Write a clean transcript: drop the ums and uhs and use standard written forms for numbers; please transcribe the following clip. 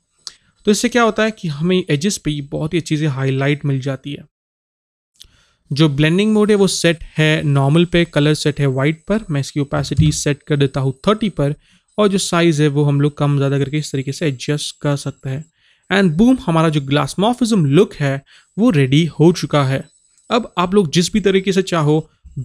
तो इससे क्या होता है कि हमें एजेस पे बहुत ही अच्छी से हाईलाइट मिल जाती है। जो ब्लेंडिंग मोड है वो सेट है नॉर्मल पे, कलर सेट है वाइट पर। मैं इसकी ओपेसिटी सेट कर देता हूँ 30 पर, और जो साइज़ है वो हम लोग कम ज़्यादा करके इस तरीके से एडजस्ट कर सकते हैं। एंड बूम, हमारा जो ग्लासमॉर्फिज्म लुक है वो रेडी हो चुका है। अब आप लोग जिस भी तरीके से चाहो